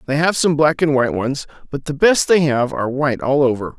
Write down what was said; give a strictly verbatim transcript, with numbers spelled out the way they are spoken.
They have some black and white ones, but the best they have are white all over.